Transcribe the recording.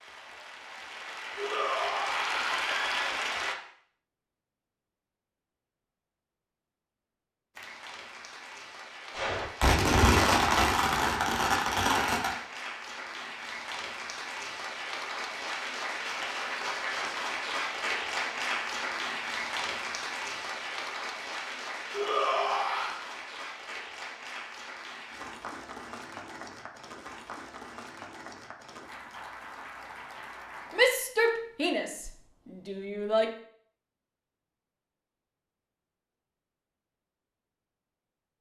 Penis, do you like...